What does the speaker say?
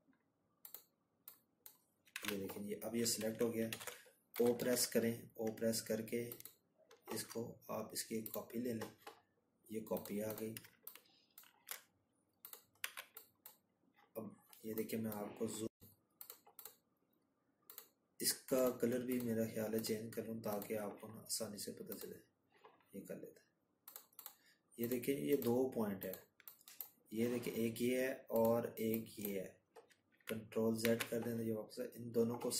ये देखें ये अब ये सिलेक्ट हो गया। ओ प्रेस करें, ओ प्रेस करके इसको आप इसकी एक कॉपी ले लें। ये कॉपी आ गई। अब ये देखिए मैं आपको इसका कलर भी मेरा ख्याल है चेंज करूँ ताकि आपको ना आसानी से पता चले। ये कर लेते हैं। ये देखिए ये 2 पॉइंट है। ये देखिए एक ये है और एक ये है। कंट्रोल Z कर देना ये वापस इन दोनों को